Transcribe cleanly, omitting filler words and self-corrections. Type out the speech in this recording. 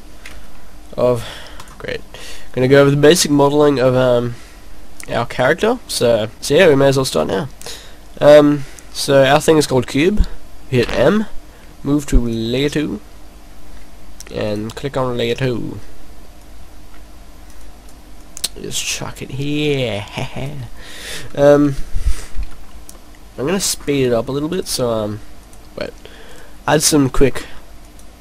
Great. Gonna go over the basic modeling of our character. So yeah, we may as well start now. So our thing is called cube. Hit M, move to layer 2, and click on layer 2. Just chuck it here. I'm gonna speed it up a little bit, so wait. Add some quick